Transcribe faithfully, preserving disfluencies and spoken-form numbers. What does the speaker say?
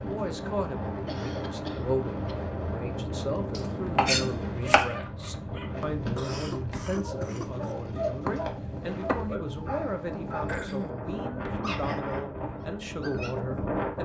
Boys caught him when he was lost in the wilderness. The range itself is pretty bare of green grass. Finally, one insensibly huddled when hungry, and before he was aware of it, he found himself weaned from Domino and sugar water, and